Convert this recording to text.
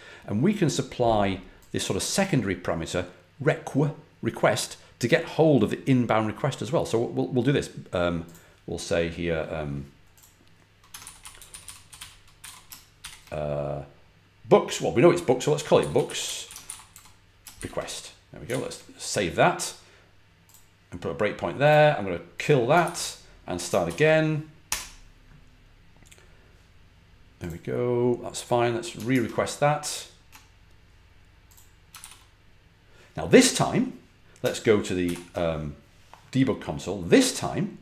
And we can supply this sort of secondary parameter, request, to get hold of the inbound request as well. So we'll do this. We'll say here, books. Well, we know it's books, so let's call it books request. There we go. Let's save that and put a breakpoint there. I'm going to kill that and start again. There we go. That's fine. Let's re-request that. Now this time, let's go to the debug console. This time,